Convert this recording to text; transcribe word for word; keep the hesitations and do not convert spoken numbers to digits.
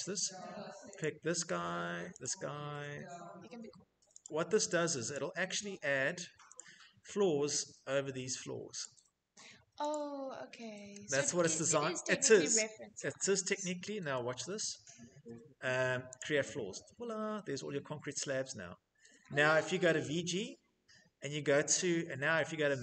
this. Pick this guy, this guy. What this does is it'll actually add floors over these floors. Oh, okay. That's so what it it's designed. It is. It is. It is technically. Now watch this. Um, create floors. Voila! There's all your concrete slabs now. Now, if you go to V G and you go to, and now if you go to